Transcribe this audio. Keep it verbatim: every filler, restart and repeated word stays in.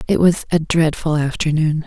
It was a dreadful afternoon.